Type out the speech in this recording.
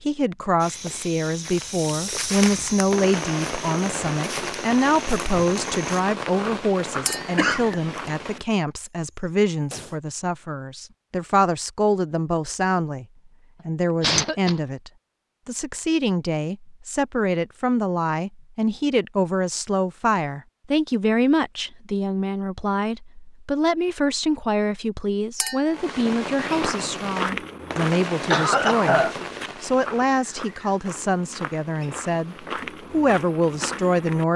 He had crossed the Sierras before, when the snow lay deep on the summit, and now proposed to drive over horses and kill them at the camps as provisions for the sufferers. Their father scolded them both soundly, and there was an end of it. The succeeding day separated from the lie and heated over a slow fire. "Thank you very much," the young man replied. "But let me first inquire, if you please, whether the beam of your house is strong." Unable to destroy it. So at last he called his sons together and said, "Whoever will destroy the north